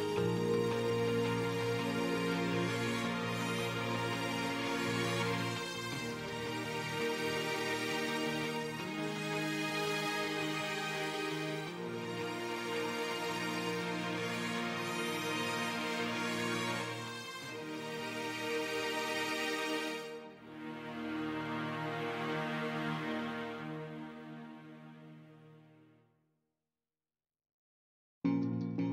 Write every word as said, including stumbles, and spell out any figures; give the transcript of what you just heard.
(no speech)